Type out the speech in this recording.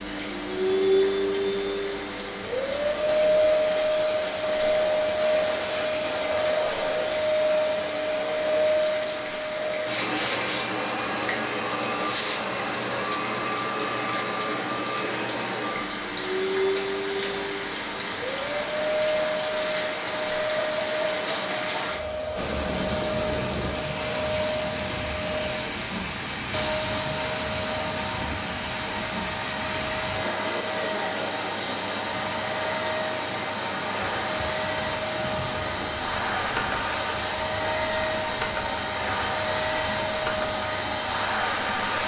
(no speech)